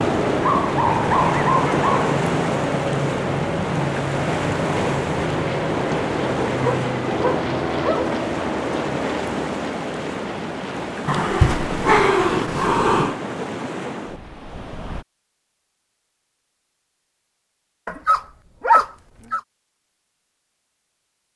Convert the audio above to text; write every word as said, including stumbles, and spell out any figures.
(no speech)